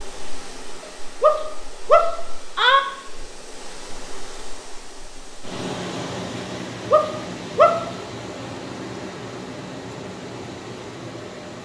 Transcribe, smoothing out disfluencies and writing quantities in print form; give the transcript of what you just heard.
(no speech)